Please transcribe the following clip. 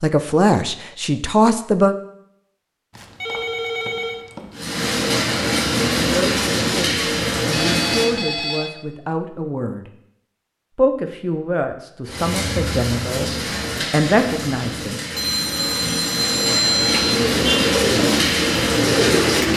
Like a flash, she tossed the book. To us without a word. Spoke a few words to some of the generals and recognized them.